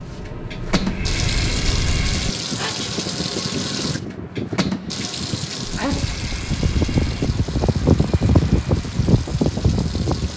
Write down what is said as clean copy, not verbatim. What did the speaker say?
(no speech)